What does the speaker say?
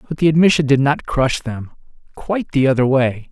But the admission did not crush them. Quite the other way.